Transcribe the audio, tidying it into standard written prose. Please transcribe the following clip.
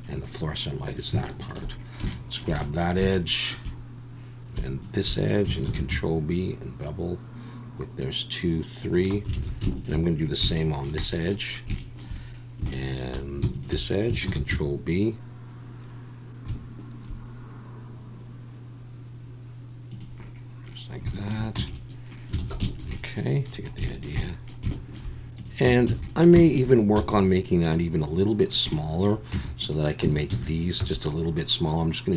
and the fluorescent light is that part. Let's grab that edge and this edge and Control B and bevel with there's 2, 3, and I'm going to do the same on this edge and this edge, Control B. Just like that. Okay, to get the idea. And I may even work on making that even a little bit smaller so that I can make these just a little bit smaller. I'm just going to